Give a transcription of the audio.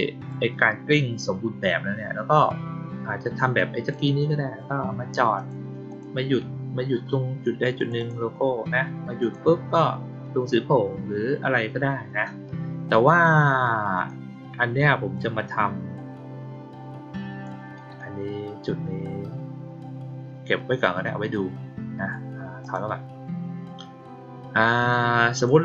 ไอการกลิ้งสมบูรณ์แบบแล้วเนี่ยแล้วก็อาจจะทำแบบไอ้ตะกี้นี้ก็ได้ก็มาจอดมาหยุดตรงจุดใดจุดหนึ่งโลโก้นะมาหยุดปุ๊บก็ลงสือโผล่หรืออะไรก็ได้นะแต่ว่าอันเนี้ยผมจะมาทำอันนี้จุดนี้เก็บไว้ก่อนก็ได้เอาไว้ดูนะถอนแล้วกันสมมติ